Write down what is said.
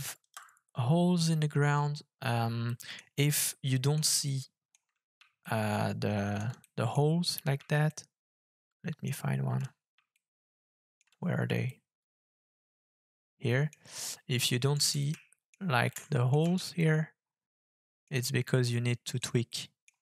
have holes in the ground. If you don't see the holes like that, let me find one. Where are they? Here. If you don't see like the holes here, it's because you need to tweak